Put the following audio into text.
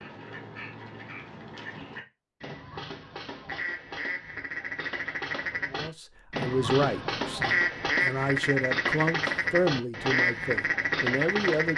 I was right, and I should have clung firmly to my faith. In every other